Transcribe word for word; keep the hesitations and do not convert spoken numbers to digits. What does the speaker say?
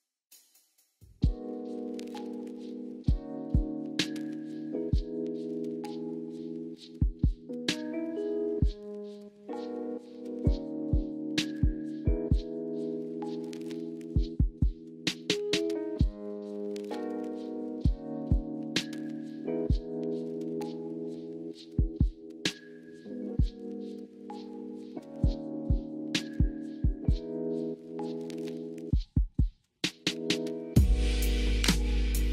(no speech)